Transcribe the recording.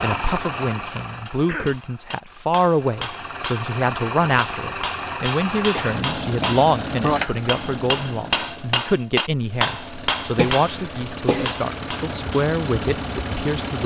Then a puff of wind came and blew Curdken's hat far away, so that he had to run after it, and when he returned she had long finished putting up her golden locks, and he couldn't get any hair. So they watched the geese till it was dark, till Square Wicket pierced the